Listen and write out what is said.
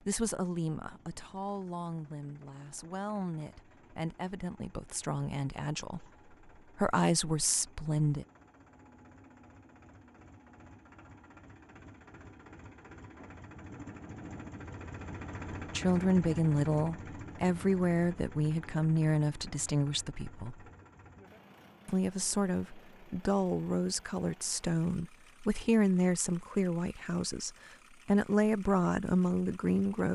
This was Alima, a tall, long-limbed lass, well-knit, and evidently both strong and agile. Her eyes were splendid. Children big and little, everywhere that we had come near enough to distinguish the people. Of a sort of dull rose-colored stone, with here and there some clear white houses, and it lay abroad among the green groves